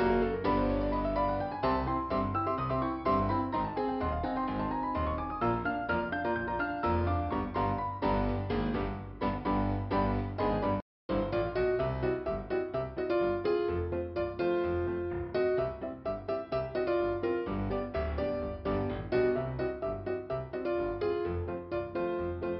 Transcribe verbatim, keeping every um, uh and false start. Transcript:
(no speech)